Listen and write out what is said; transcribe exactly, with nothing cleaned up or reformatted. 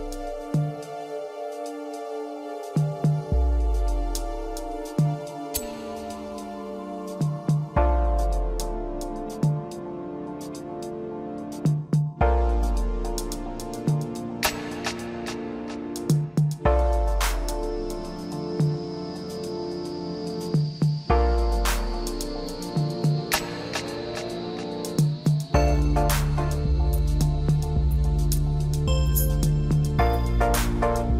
(no speech)